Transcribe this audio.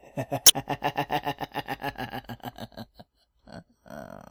(no speech)